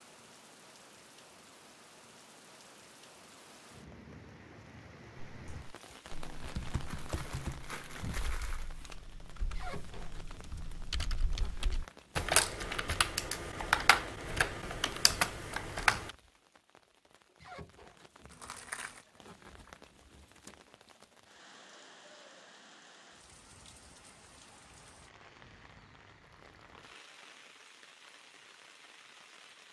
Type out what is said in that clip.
(no speech)